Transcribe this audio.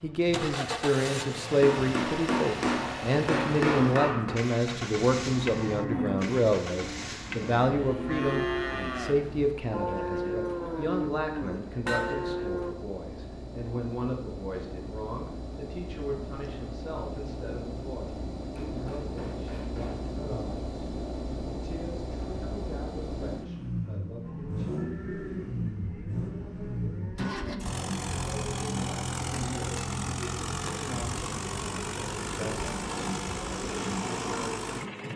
He gave his experience of slavery pretty fully, and the committee enlightened him as to the workings of the Underground Railroad, the value of freedom, and the safety of Canada as a whole. Young Lackman conducted school for boys, and when one of the boys did wrong, the teacher would punish himself instead of the boy.